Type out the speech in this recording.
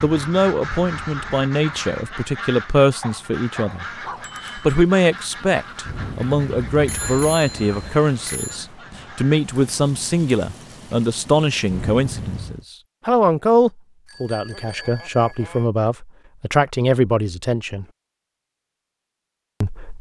There was no appointment by nature of particular persons for each other, but we may expect, among a great variety of occurrences, to meet with some singular and astonishing coincidences. "Hello, Uncle!" called out Lukashka sharply from above, attracting everybody's attention.